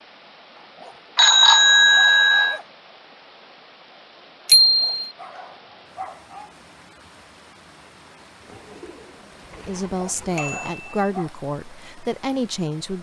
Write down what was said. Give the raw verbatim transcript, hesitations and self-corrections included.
Isabel stay at Garden Court that any change would